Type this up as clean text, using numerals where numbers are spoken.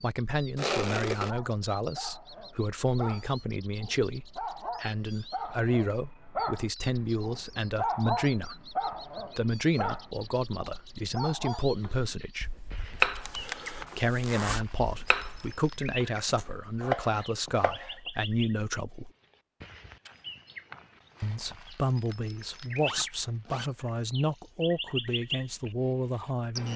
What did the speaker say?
My companions were Mariano Gonzalez, who had formerly accompanied me in Chile, and an arriero with his 10 mules and a madrina. The madrina, or godmother, is the most important personage. Carrying an iron pot, we cooked and ate our supper under a cloudless sky, and knew no trouble. Bumblebees, wasps and butterflies knock awkwardly against the wall of the hive in